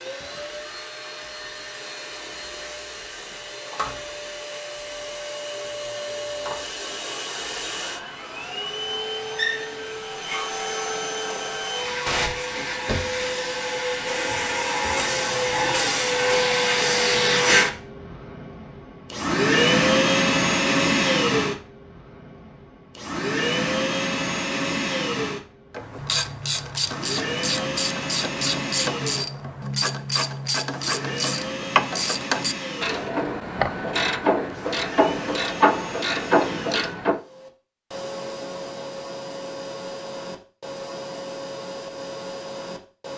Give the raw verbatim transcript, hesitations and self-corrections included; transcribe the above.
(no speech)